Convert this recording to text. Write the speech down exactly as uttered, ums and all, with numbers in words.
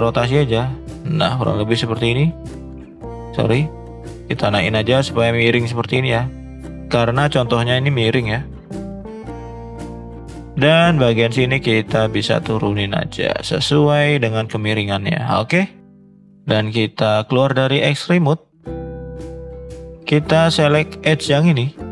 rotasi aja. Nah, kurang lebih seperti ini. Sorry, kita naikin aja supaya miring seperti ini ya, karena contohnya ini miring ya. Dan bagian sini kita bisa turunin aja sesuai dengan kemiringannya. Oke, dan kita keluar dari Extreme Mode. Kita select edge yang ini.